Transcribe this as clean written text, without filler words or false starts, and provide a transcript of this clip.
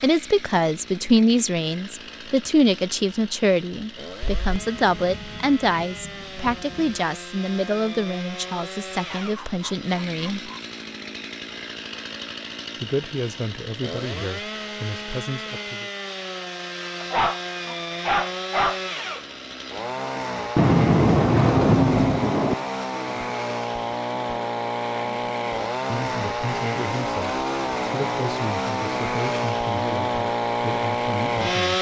It is because between these reigns, the tunic achieves maturity, becomes a doublet, and dies, practically just in the middle of the reign of Charles II of pungent memory. The good he has done to everybody here, from his peasants up to the... himself, should have foreseen how the separation from her later would act on the Ottomans.